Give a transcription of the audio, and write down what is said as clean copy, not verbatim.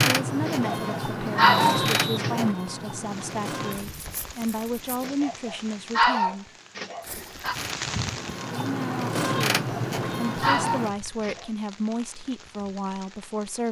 There is another method of preparing this which is by most as satisfactory, and by which all the nutrition is retained. And place the rice where it can have moist heat for a while before serving.